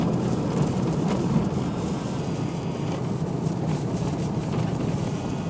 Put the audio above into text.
(no speech)